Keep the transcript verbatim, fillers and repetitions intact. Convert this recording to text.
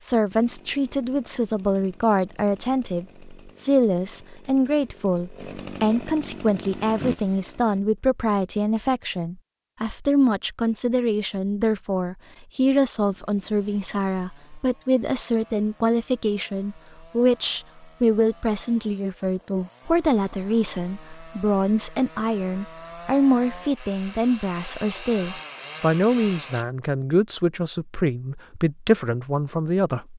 Servants treated with suitable regard are attentive, zealous, and grateful, and consequently everything is done with propriety and affection. After much consideration, therefore, he resolved on serving Sarah, but with a certain qualification, which we will presently refer to. For the latter reason, bronze and iron are more fitting than brass or steel. By no means, then, can goods which are supreme be different one from the other.